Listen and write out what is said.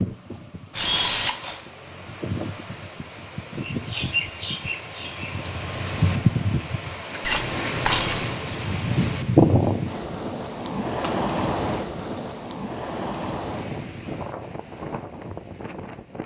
(no speech)